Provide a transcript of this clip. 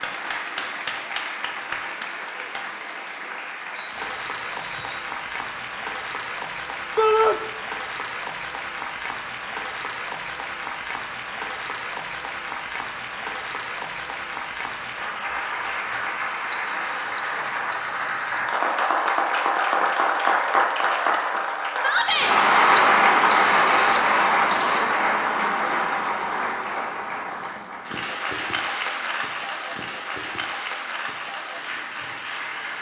(no speech)